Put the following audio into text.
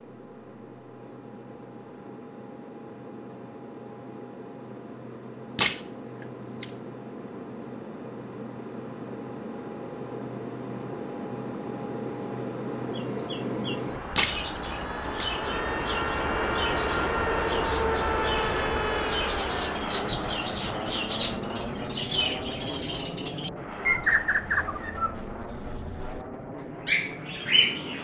(no speech)